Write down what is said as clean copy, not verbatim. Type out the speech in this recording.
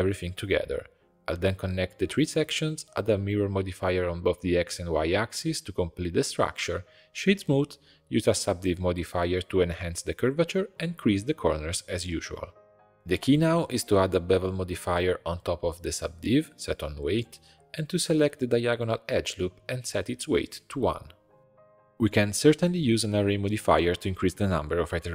everything together. I'll then connect the 3 sections, add a mirror modifier on both the X and Y axis to complete the structure, shade smooth, use a subdiv modifier to enhance the curvature and crease the corners as usual. The key now is to add a bevel modifier on top of the subdiv, set on weight, and to select the diagonal edge loop and set its weight to 1. We can certainly use an array modifier to increase the number of iterations